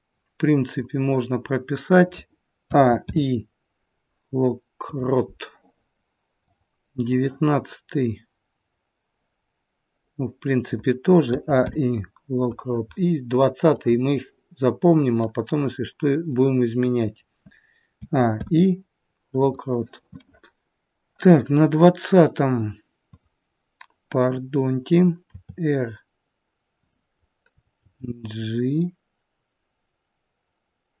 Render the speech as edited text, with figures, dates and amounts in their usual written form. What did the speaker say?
в принципе можно прописать AI Lockrod 19. Ну, в принципе тоже AI Lockrod. И 20 мы их запомним, а потом, если что, будем изменять. AI Lockrod. Так, на 20-м, пардоньте, RG